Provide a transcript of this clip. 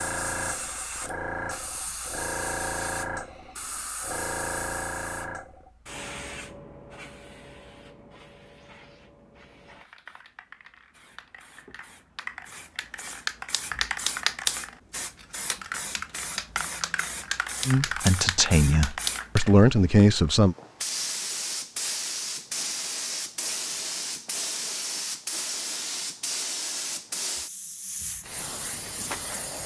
And titania. First learned in the case of some...